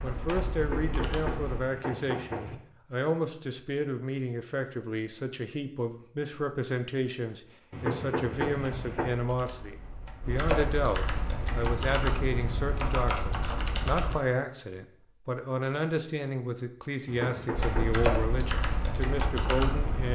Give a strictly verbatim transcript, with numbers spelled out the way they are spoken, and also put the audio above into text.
When first I read the pamphlet of accusation, I almost despaired of meeting effectively such a heap of misrepresentations and such a vehemence of animosity. Beyond a doubt, I was advocating certain doctrines, not by accident, but on an understanding with ecclesiastics of the old religion. To Mister Bowden and